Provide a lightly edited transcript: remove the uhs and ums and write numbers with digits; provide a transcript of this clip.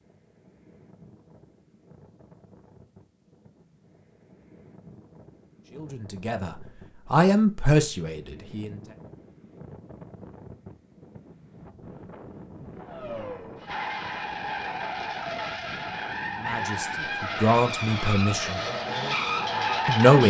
children together, I am persuaded he intended. Majesty, to grant me permission, knowing